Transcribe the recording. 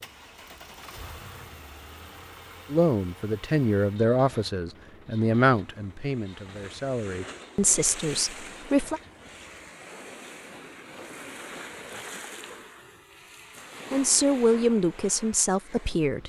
Loan for the tenure of their offices and the amount and payment of their salary. And sisters, reflect. And Sir William Lucas himself appeared.